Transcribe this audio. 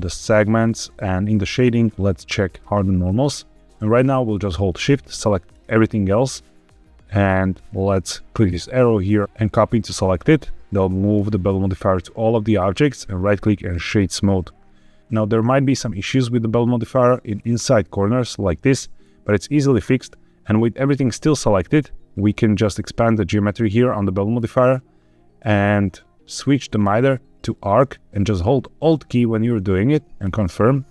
the segments, and in the shading, let's check harden normals. And right now we'll just hold Shift, select everything else, and let's click this arrow here and copy to select it. They'll move the bevel modifier to all of the objects, and right click and shade smooth. Now there might be some issues with the bevel modifier in inside corners like this, but it's easily fixed. And with everything still selected, we can just expand the geometry here on the bevel modifier and switch the miter to arc, and just hold Alt key when you're doing it and confirm.